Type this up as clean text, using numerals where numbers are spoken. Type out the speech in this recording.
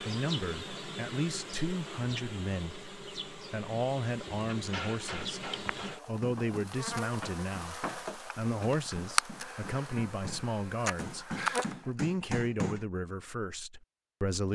They numbered at least 200 men, and all had arms and horses, although they were dismounted now, and the horses, accompanied by small guards, were being carried over the river first. Resolution